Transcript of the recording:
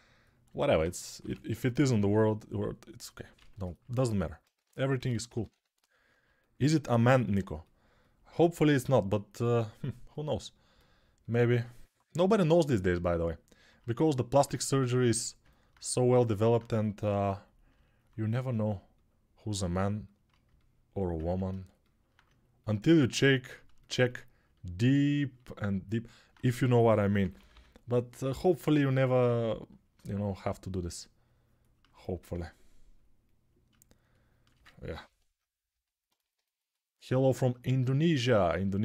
Whatever, if it isn't the world, it's okay. No, doesn't matter. Everything is cool. Is it a man, Nico? Hopefully it's not, but who knows? Maybe. Nobody knows these days, by the way. Because the plastic surgery is so well developed, and you never know who's a man or a woman until you check deep and deep, if you know what I mean. But hopefully you never, you know, have to do this. Hopefully. Yeah. Hello from Indonesia.